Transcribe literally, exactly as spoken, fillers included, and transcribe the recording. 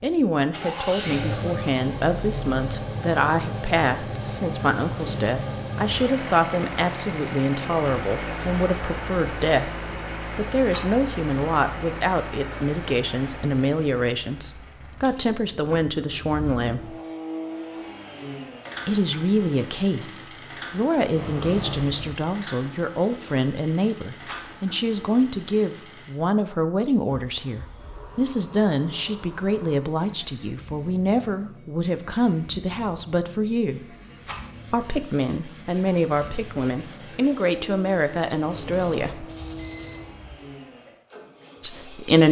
Anyone had told me beforehand of this month that I have passed since my uncle's death, I should have thought them absolutely intolerable and would have preferred death. But there is no human lot without its mitigations and ameliorations. God tempers the wind to the shorn lamb. It is really a case. Laura is engaged to Mister Dalzell, your old friend and neighbor, and she is going to give one of her wedding orders here. Missus Dunn should be greatly obliged to you, for we never would have come to the house but for you. Our picked men, and many of our picked women, immigrate to America and Australia. In a